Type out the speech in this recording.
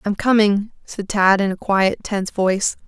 "I'm coming," said Tad in a quiet, tense voice.